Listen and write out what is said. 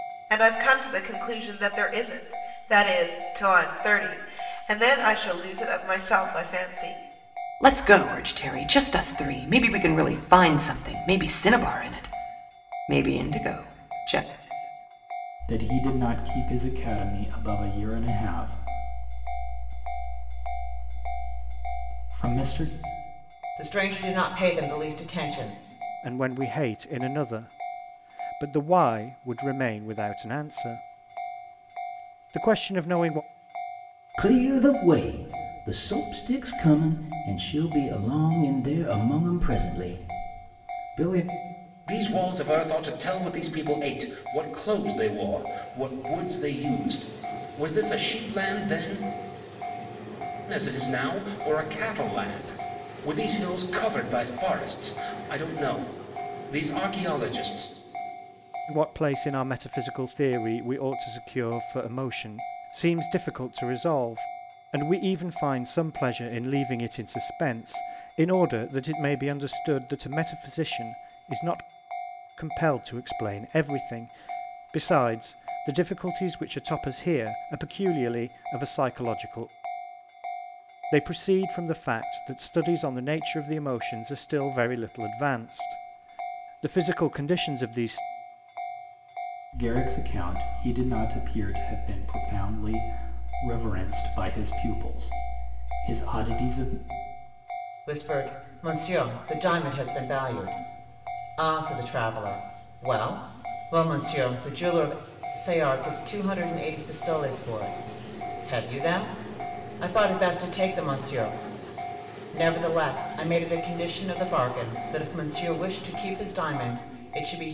And I've come to the conclusion that there isn't. That is, till I'm 30. And then I shall lose it of myself, I fancy. Let's go, urged Terry. Just us three. Maybe we can really find something. Maybe cinnabar in it. Maybe indigo. Check. That he did not keep his academy above a year and a half. From Mr. The stranger did not pay them the least attention. And when we hate in another. But the why would remain without an answer. The question of knowing what... Clear the way. The soap stick's coming, and she'll be along in there among 'em presently. Billy... These walls of earth ought to tell what these people ate, what clothes they wore, what woods they used. Was this a sheep land then, as it is now, or a cattle land? Were these hills covered by forests? I don't know. These archaeologists... What place in our metaphysical theory we ought to secure for emotion seems difficult to resolve, and we even find some pleasure in leaving it in suspense, in order that it may be understood that a metaphysician is not compelled to explain everything. Besides, the difficulties which atop us here are peculiarly of a psychological. They proceed from the fact that studies on the nature of the emotions are still very little advanced. The physical conditions of these... Garrick's account, he did not appear to have been profoundly reverenced by his pupils. His oddities of... Whispered, Monsieur, the diamond has been valued. Ah, said the traveller. Well? Well, Monsieur, the jeweler of Sayard gives 280 pistoles for it. Have you them? I thought it best to take them, Monsieur. Nevertheless, I made it a condition of the bargain that if Monsieur wished to keep his diamond, it should be